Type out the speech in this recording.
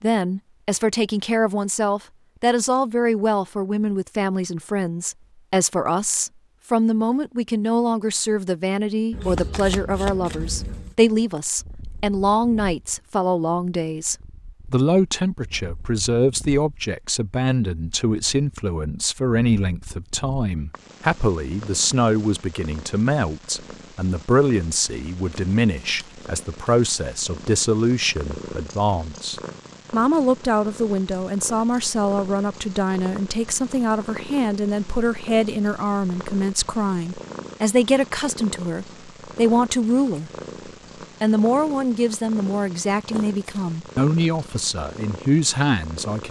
Then, as for taking care of oneself, that is all very well for women with families and friends. As for us, from the moment we can no longer serve the vanity or the pleasure of our lovers, they leave us, and long nights follow long days. The low temperature preserves the objects abandoned to its influence for any length of time. Happily, the snow was beginning to melt, and the brilliancy would diminish as the process of dissolution advanced. Mama looked out of the window and saw Marcella run up to Dinah and take something out of her hand and then put her head in her arm and commence crying. As they get accustomed to her, they want to rule her. And the more one gives them, the more exacting they become. The only officer in whose hands I can